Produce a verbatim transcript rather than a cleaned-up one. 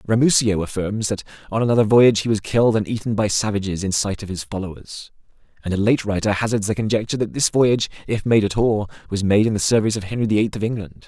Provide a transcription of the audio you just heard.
Ramusio affirms that on another voyage he was killed and eaten by savages in sight of his followers. And a late writer hazards the conjecture that this voyage, if made at all, was made in the service of Henry the Eighth of England.